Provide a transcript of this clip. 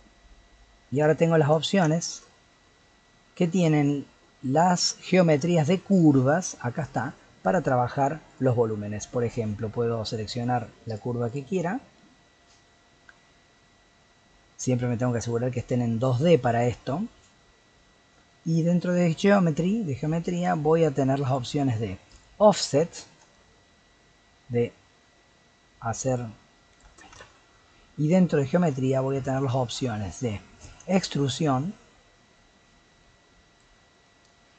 Y ahora tengo las opciones que tienen las geometrías de curvas, acá está, para trabajar los volúmenes. Por ejemplo, puedo seleccionar la curva que quiera. Siempre me tengo que asegurar que estén en 2D para esto. Y dentro de geometría voy a tener las opciones de offset, de hacer, y dentro de geometría voy a tener las opciones de extrusión